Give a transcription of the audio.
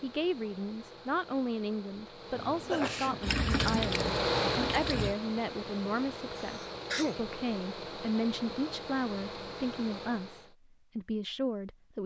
He gave readings, not only in England, but also in Scotland and Ireland, and everywhere he met with enormous success, spoke Hay, and mentioned each flower, thinking of us, and be assured that we